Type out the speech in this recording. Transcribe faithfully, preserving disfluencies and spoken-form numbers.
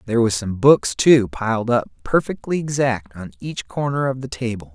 There was some books, too, piled up perfectly exact on each corner of the table.